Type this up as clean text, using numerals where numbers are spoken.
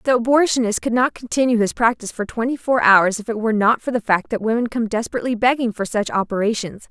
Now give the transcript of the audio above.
The abortionist could not continue his practice for 24 hours if it were not for the fact that women come desperately begging for such operations.